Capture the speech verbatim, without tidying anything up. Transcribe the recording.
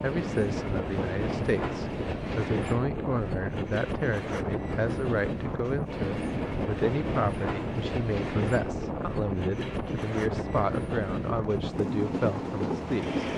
Every citizen of the United States, as a joint owner of that territory, has the right to go into it with any property which he may possess, not limited to the mere spot of ground on which the dew fell from its leaves.